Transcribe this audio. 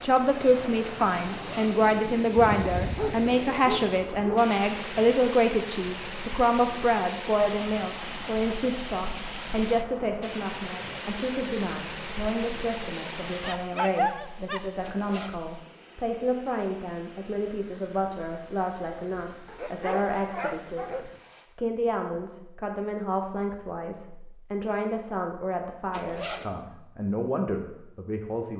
Chop the cooked meat fine and grind it in the grinder and make a hash of it and 1 egg, a little grated cheese, a crumb of bread boiled in milk or in soup stock and just a taste of nutmeg. And who could deny, knowing the thriftiness of the Italian race, that it is economical? Place in a frying pan as many pieces of butter, large like a nut, as there are eggs to be cooked. Skin the almonds, cut them in half lengthwise, and dry in the sun or at the fire. And no wonder the way Halsey